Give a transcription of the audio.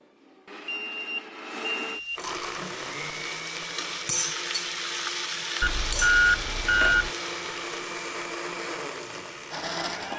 (no speech)